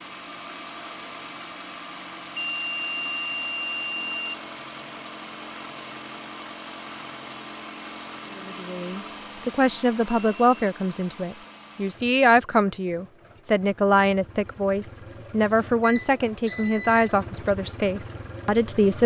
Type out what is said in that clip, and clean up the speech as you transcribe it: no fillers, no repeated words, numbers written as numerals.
The question of the public welfare comes into it. You see, I've come to you, said Nikolai in a thick voice, never for 1 second taking his eyes off his brother's face. Added to the